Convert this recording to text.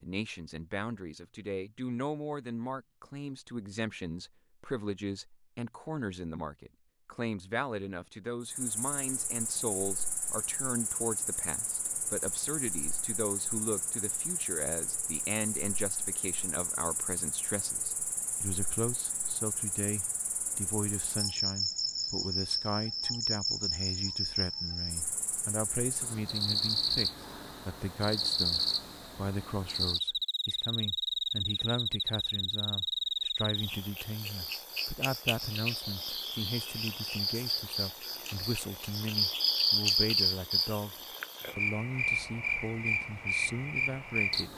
The nations and boundaries of today do no more than mark claims to exemptions, privileges, and corners in the market, claims valid enough to those whose minds and souls are turned towards the past, but absurdities to those who look to the future as the end and justification of our present stresses. It was a close, sultry day, devoid of sunshine, but with a sky too dappled and hazy to threaten rain, and our place of meeting had been fixed at the Guidestone by the crossroads. "He's coming," and he clung to Catherine's arm, striving to detain her. But at that announcement, she hastily disengaged herself and whistled to Minnie, who obeyed her like a dog. The longing to see poor Linton was soon evaporated